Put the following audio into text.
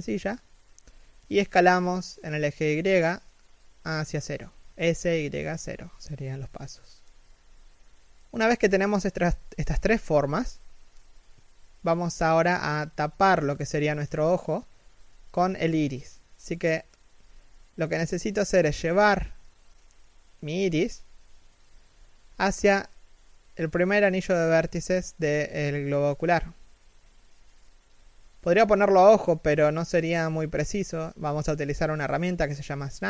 y escalamos en el eje Y hacia 0. S, Y, 0 serían los pasos. Una vez que tenemos estas tres formas, vamos ahora a tapar lo que sería nuestro ojo con el iris. Así que lo que necesito hacer es llevar mi iris hacia el primer anillo de vértices del globo ocular. Podría ponerlo a ojo, pero no sería muy preciso. Vamos a utilizar una herramienta que se llama Snap.